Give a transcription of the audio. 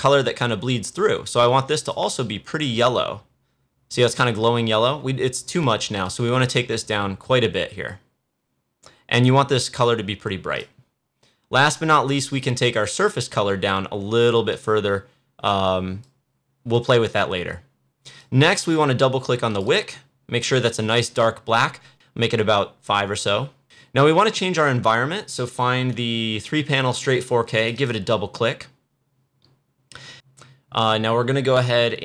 color that kind of bleeds through. So I want this to also be pretty yellow. See how it's kind of glowing yellow? It's too much now, so we want to take this down quite a bit here. And you want this color to be pretty bright. Last but not least, we can take our surface color down a little bit further. We'll play with that later. Next, we want to double click on the wick. Make sure that's a nice dark black. Make it about 5 or so. Now we want to change our environment, so find the 3-panel straight 4K, give it a double click. Now we're going to go ahead